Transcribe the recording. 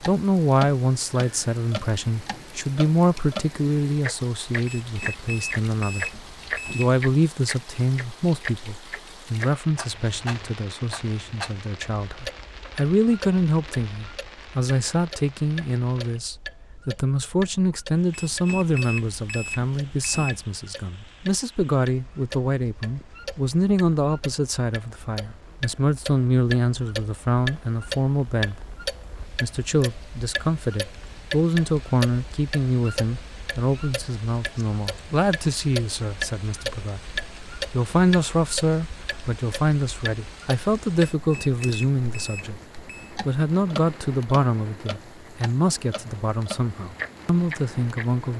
Don't know why one slight set of impression should be more particularly associated with a place than another, though I believe this obtains with most people, in reference especially to the associations of their childhood. I really couldn't help thinking, as I sat taking in all this, that the misfortune extended to some other members of that family besides Mrs. Gunn. Mrs. Peggotty, with the white apron, was knitting on the opposite side of the fire. Miss Murdstone merely answered with a frown and a formal bend. Mr. Chillip, discomfited, goes into a corner, keeping me with him, and opens his mouth no more. "Glad to see you, sir," said Mr. Peggotty. "You'll find us rough, sir, but you'll find us ready." I felt the difficulty of resuming the subject, but had not got to the bottom of it yet, and must get to the bottom somehow. I trembled to think of Uncle